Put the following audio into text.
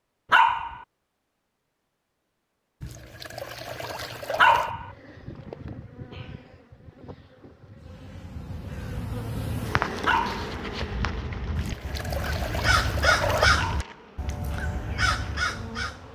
(no speech)